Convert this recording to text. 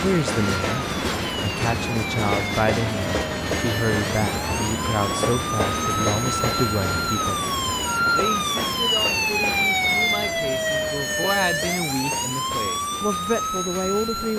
Here's the man. And catching the child by the hand, he hurried back through the crowd so fast that he almost had to run and keep up. They insisted on putting me through my paces before I had been a week in the place. Was Vet all the way all the 3